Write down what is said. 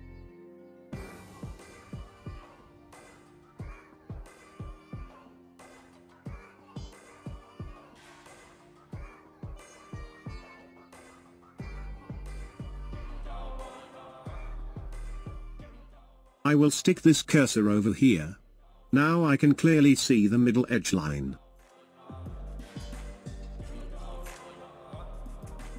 I will stick this cursor over here. Now I can clearly see the middle edge line.